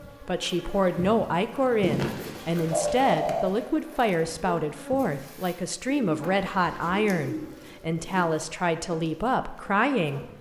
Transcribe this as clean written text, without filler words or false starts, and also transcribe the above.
But she poured no ichor in, and instead the liquid fire spouted forth like a stream of red-hot iron, and Talus tried to leap up, crying,